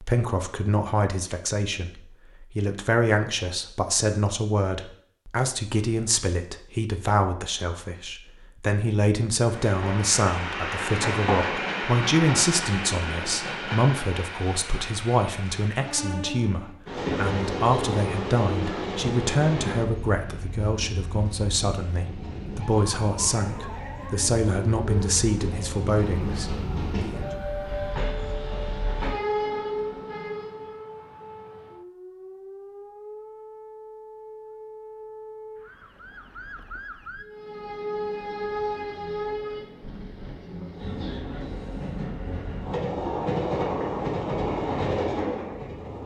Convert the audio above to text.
Pencroff could not hide his vexation. He looked very anxious, but said not a word. As to Gideon Spilett, he devoured the shellfish. Then he laid himself down on the sand at the foot of a rock. By due insistence on this, Mumford of course put his wife into an excellent humour, and after they had dined, she returned to her regret that the girl should have gone so suddenly. The boy's heart sank. The sailor had not been deceived in his forebodings.